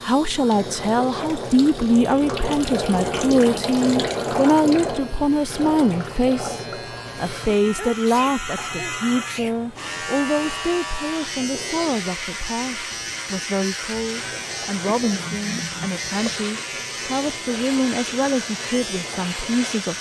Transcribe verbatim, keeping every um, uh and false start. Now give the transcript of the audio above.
How shall I tell how deeply I repented my cruelty when I looked upon her smiling face, a face that laughed at the future, although still pale from the sorrows of the past, was very cold, and Robinson, an apprentice, salvaged the woman as well as he could with some pieces of